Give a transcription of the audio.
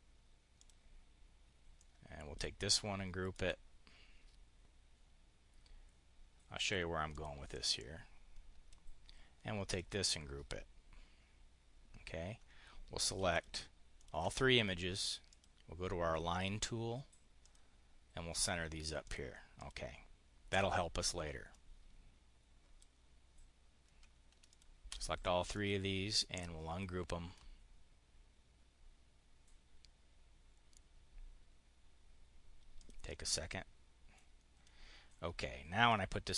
And we'll take this one and group it. I'll show you where I'm going with this here. And we'll take this and group it. Okay, we'll select all 3 images. We'll go to our Align tool and we'll center these up here. Okay, that'll help us later. Select all 3 of these and we'll ungroup them. Take a second. Okay, now when I put this